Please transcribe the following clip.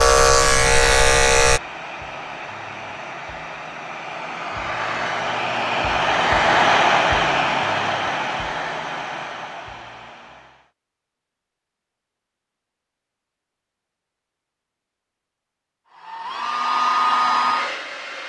(no speech)